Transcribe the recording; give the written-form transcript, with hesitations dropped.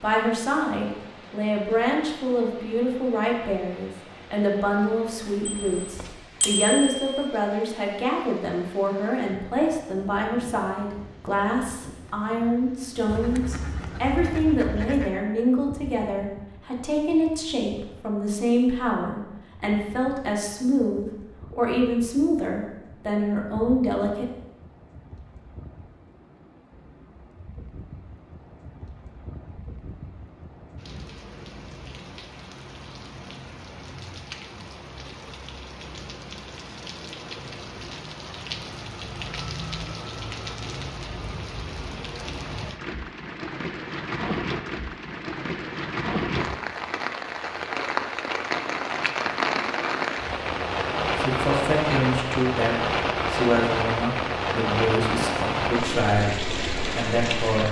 By her side lay a branch full of beautiful ripe berries and a bundle of sweet roots. The youngest of the brothers had gathered them for her and placed them by her side. Glass, iron, stones, everything that lay there mingled together, had taken its shape from the same power and felt as smooth, or even smoother, than her own delicate to that Suvarna, the boys which tried, and that for